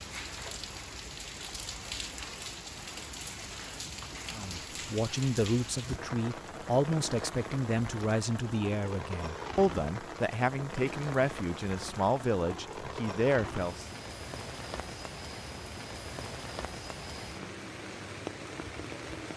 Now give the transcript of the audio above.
Watching the roots of the tree, almost expecting them to rise into the air again. He told them that having taken refuge in a small village, he there felt